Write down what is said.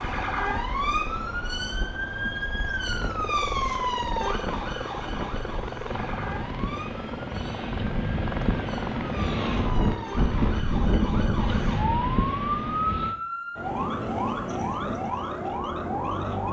(no speech)